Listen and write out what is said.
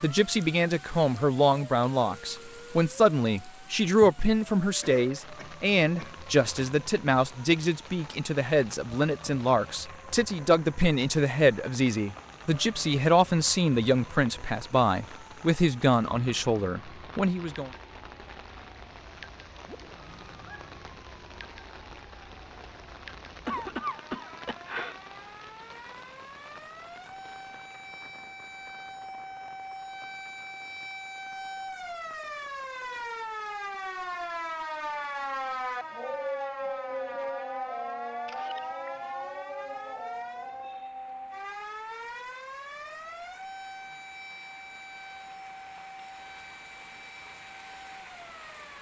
The gypsy began to comb her long brown locks, when suddenly she drew a pin from her stays, and, just as the titmouse digs its beak into the heads of linnets and larks, Titty dug the pin into the head of Zizi. The gypsy had often seen the young prince pass by, with his gun on his shoulder, when he was going.